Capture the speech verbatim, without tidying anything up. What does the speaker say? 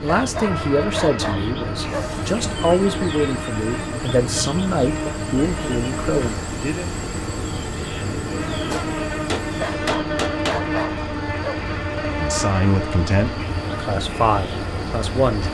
The last thing he ever said to me was, just always be waiting for me, and then some night you will hear me crowing. Did it? Sighing with content. Class five. Class one.